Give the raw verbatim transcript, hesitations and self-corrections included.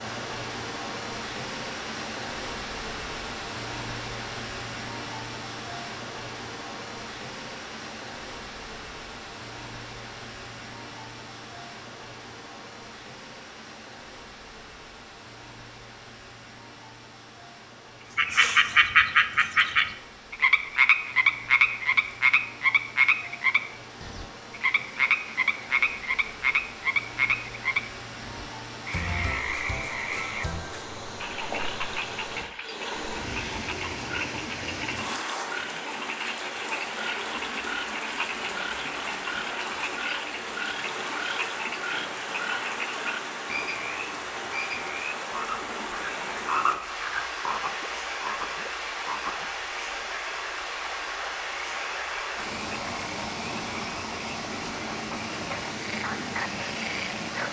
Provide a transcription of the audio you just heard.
(no speech)